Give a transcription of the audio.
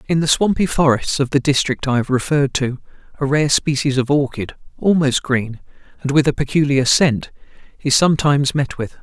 In the swampy forests of the district I have referred to, a rare species of orchid, almost green, and with a peculiar scent, is sometimes met with.